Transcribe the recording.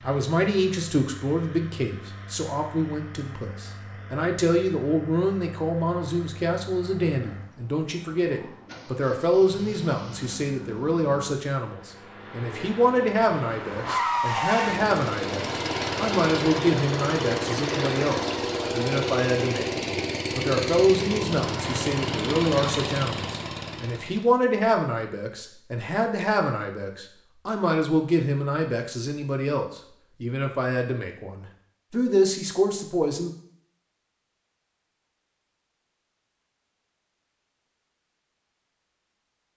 I was mighty anxious to explore the big cave, so off we went to the place. And I tell you, the old ruin they call Montezuma's Castle is a dandy, and don't you forget it. But there are fellows in these mountains who say that there really are such animals. And if he wanted to have an ibex, and had to have an ibex, I might as well give him an ibex as anybody else, even if I had to make. But there are fellows in these mountains who say that there really are such animals. And if he wanted to have an ibex, and had to have an ibex, I might as well give him an ibex as anybody else, even if I had to make one. Through this, he squirts the poison.